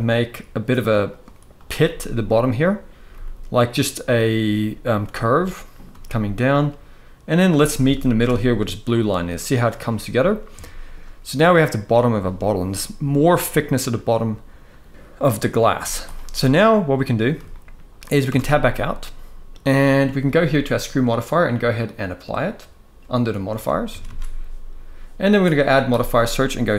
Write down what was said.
make a bit of a pit at the bottom here, like just a curve coming down. And then let's meet in the middle here, which blue line is. See how it comes together? So now we have the bottom of a bottle, and there's more thickness at the bottom of the glass. So now what we can do is we can tab back out, and we can go here to our screw modifier and go ahead and apply it under the modifiers. And then we're gonna go add modifier search and go